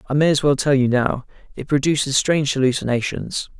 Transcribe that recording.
I may as well tell you now, it produces strange hallucinations.